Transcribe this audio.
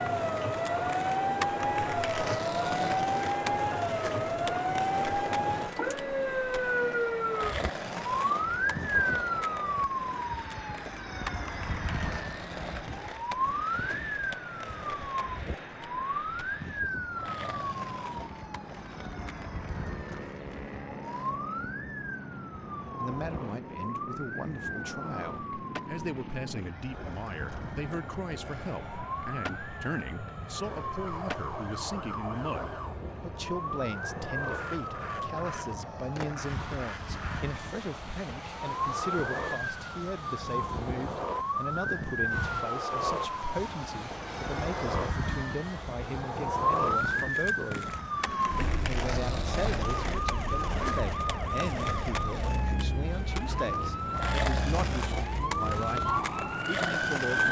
The matter might end with a wonderful trial. As they were passing a deep mire, they heard cries for help, and, turning, saw a poor leper who was sinking in the mud. But chilblains, tender feet, calluses, bunions and corns. In a fret of panic and at considerable cost, he had the safe removed, and another put in its place of such potency that the makers offered to indemnify him against any loss from burglary. He went out on Saturday to return on Monday, and he brought occasionally on Tuesdays. It was not his fault, by right. Even if the Lord